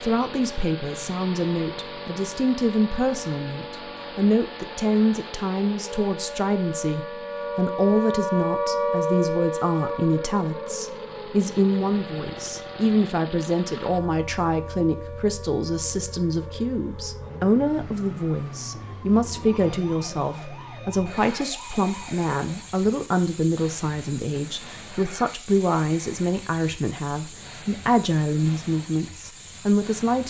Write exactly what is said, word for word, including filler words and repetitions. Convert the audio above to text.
Throughout these papers sounds a note, a distinctive and personal note, a note that tends at times towards stridency, and all that is not, as these words are in italics, is in one voice, even if I presented all my triclinic crystals as systems of cubes. Owner of the voice, you must figure to yourself as a whitish plump man, a little under the middle size and age, with such blue eyes as many Irishmen have, and agile in his movements, and with a slight